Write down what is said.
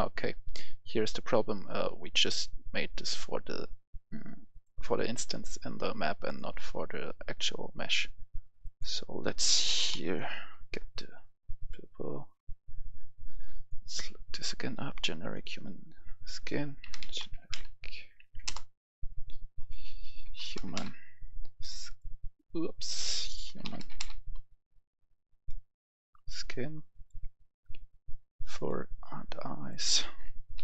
Okay, here's the problem. We just made this for the instance in the map and not for the actual mesh. So let's here get the people. Let's look this again up. Generic human skin. Generic human. Oops. Human skin. Fur and eyes.